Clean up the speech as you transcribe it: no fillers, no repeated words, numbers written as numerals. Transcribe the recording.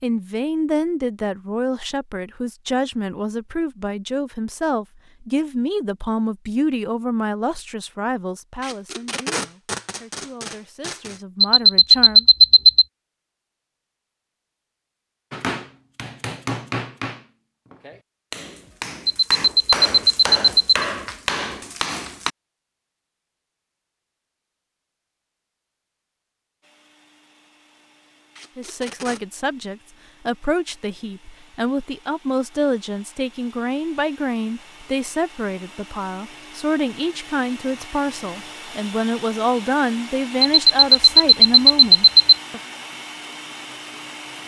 In vain then did that royal shepherd, whose judgment was approved by Jove himself, give me the palm of beauty over my lustrous rivals Pallas and Juno, her 2 elder sisters of moderate charm. Okay. His 6-legged subjects approached the heap, and with the utmost diligence, taking grain by grain, they separated the pile, sorting each kind to its parcel, and when it was all done, they vanished out of sight in a moment.